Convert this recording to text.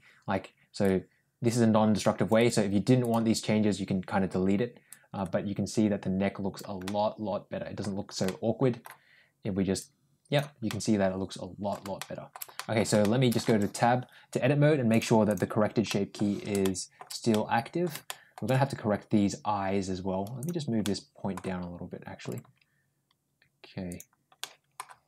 So this is a non-destructive way. So if you didn't want these changes, you can kind of delete it. But you can see that the neck looks a lot better. It doesn't look so awkward. If we just, you can see that it looks a lot better. Okay, so let me just go to tab to edit mode and make sure that the corrected shape key is still active. We're gonna have to correct these eyes as well. Let me just move this point down a little bit actually. Okay,